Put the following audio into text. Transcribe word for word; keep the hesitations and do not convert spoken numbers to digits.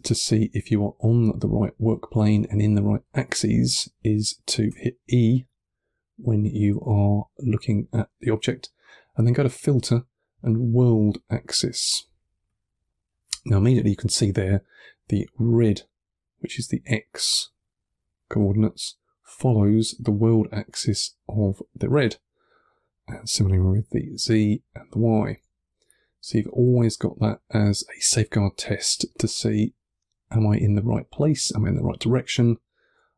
to see if you are on the right work plane and in the right axes is to hit E when you are looking at the object, and then go to Filter and World Axis. Now immediately you can see there the red, which is the X coordinates, follows the world axis of the red, and similarly with the Z and the Y. So you've always got that as a safeguard test to see, am I in the right place, am I in the right direction,